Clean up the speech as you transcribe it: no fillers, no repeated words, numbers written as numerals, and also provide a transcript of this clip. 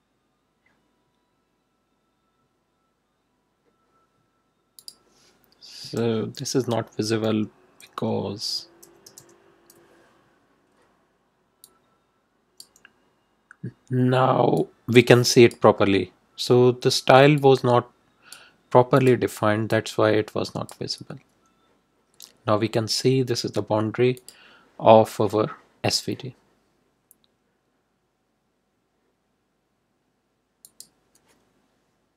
So this is not visible because now we can see it properly. So the style was not properly defined, that's why it was not visible. Now we can see this is the boundary of our SVD.